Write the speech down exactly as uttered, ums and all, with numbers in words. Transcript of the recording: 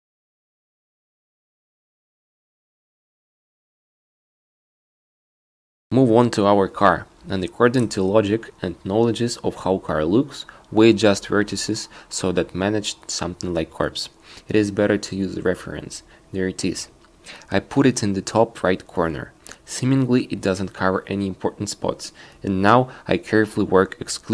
Move on to our car, and according to logic and knowledges of how car looks, we adjust vertices so that manage something like corpse. It is better to use the reference. There it is. I put it in the top right corner. Seemingly it doesn't cover any important spots, and now I carefully work exclusively